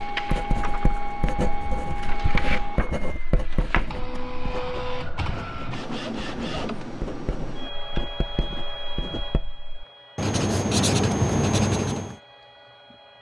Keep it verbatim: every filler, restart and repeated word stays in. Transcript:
(no speech)